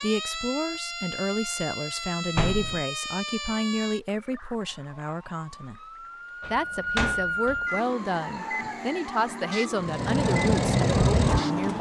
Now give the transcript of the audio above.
The explorers and early settlers found a native race occupying nearly every portion of our continent. That's a piece of work well done. Then he tossed the hazelnut under the roots of an oak tree nearby.